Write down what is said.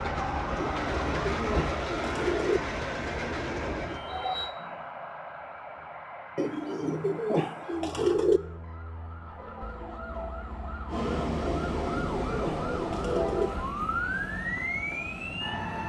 (no speech)